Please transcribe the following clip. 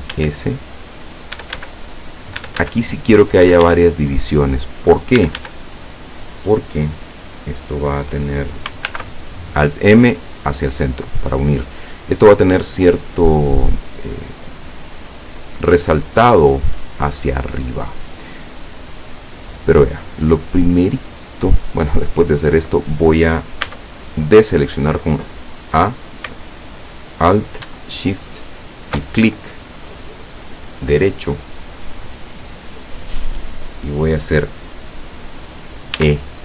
S. Aquí sí quiero que haya varias divisiones. ¿Por qué? Porque esto va a tener Alt M hacia el centro para unir. Esto va a tener cierto resaltado hacia arriba. Pero vea, lo primerito, bueno, después de hacer esto voy a deseleccionar con A, Alt, Shift y clic derecho y voy a hacer E.